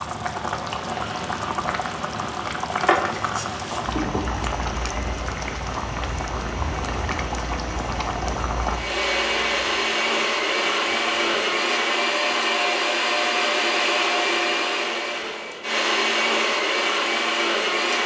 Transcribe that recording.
(no speech)